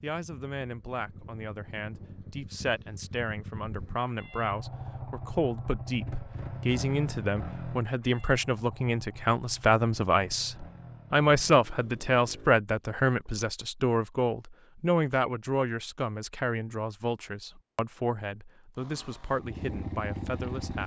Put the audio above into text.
The eyes of the man in black, on the other hand, deep set and staring from under prominent brows, were cold but deep. Gazing into them, one had the impression of looking into countless fathoms of ice. I myself had the tale spread that the hermit possessed a store of gold, knowing that would draw your scum as carrion draws vultures. Broad forehead, though this was partly hidden by a featherless hat.